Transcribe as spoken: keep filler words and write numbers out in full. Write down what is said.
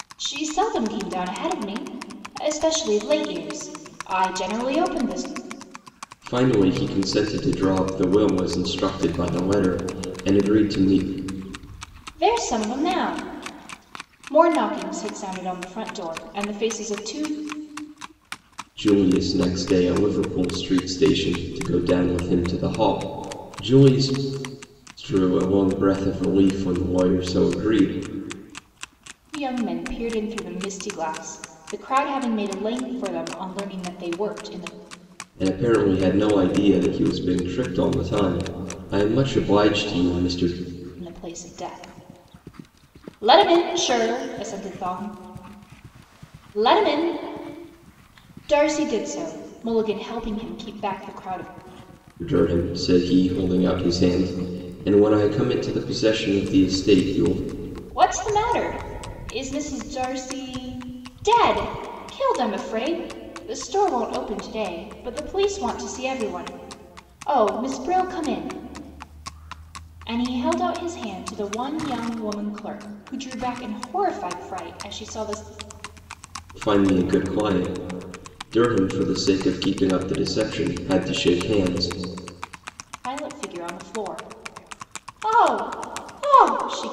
She seldom came down ahead of me, especially of late years. I generally opened this. Finally, he consented to draw up the will as instructed by the letter, and agreed to meet. There's some of them now. More knockings had sounded on the front door, and the faces of two... Julius next day at Liverpool Street Station to go down with him to the hall. Julius drew a long breath of relief when the lawyer so agreed. Young men peered in through the misty glass, the crowd having made a lane for them on learning that they worked in the... and apparently had no idea that he was being tricked all the time. I am much obliged to you, Mister in the place of death. Let him in, sure, assented Thong. Let him in. Darcy did so, Mulligan helping him keep back the crowd of... Durham, said he, holding out his hand, and when I come into the possession of the estate, you'll... What's the matter? Is Missus Darcy... dead? Killed, I'm afraid. The store won't open today, but the police want to see everyone. Oh, Miss Brill, come in. And he held out his hand to the one young woman clerk, who drew back in horrified fright as she saw this... Find me a good client. Durham, for the sake of keeping up the deception, had to shake hands. Silent figure on the floor. Oh! Oh! She